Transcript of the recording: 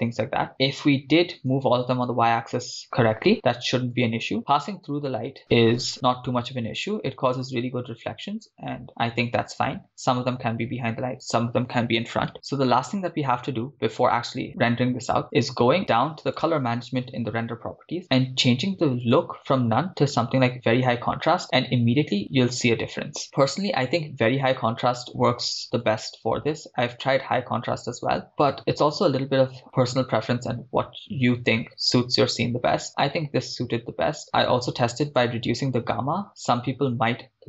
things like that. If we did move all of them on the y-axis correctly, that shouldn't be an issue. Passing through the light is not too much of an issue. It causes really good reflections, and I think that's fine. Some of them can be behind the light, some of them can be in front. So the last thing that we have to do before actually rendering this out is going down to the color management in the render properties and changing the look from none to something like very high contrast, and immediately you'll see a difference. Personally, I think very high contrast works the best for this. I've tried high contrast as well, but it's also a little bit of personal preference and what you think suits your scene the best. I think this suited the best. I also tested by reducing the gamma. Some people might